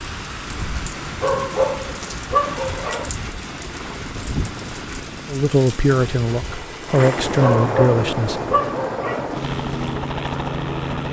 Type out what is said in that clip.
A little Puritan look, or external girlishness.